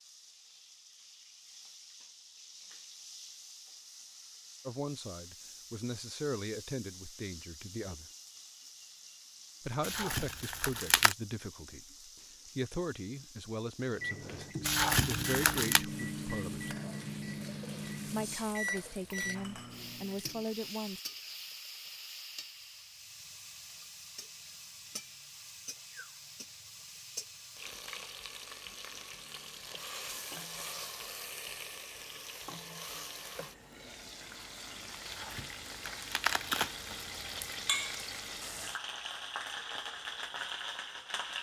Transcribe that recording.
of one side was necessarily attended with danger to the other. But how to effect this project was the difficulty. The authority, as well as merits of Essex, was very great with Parliament. My card was taken to him, and was followed at once.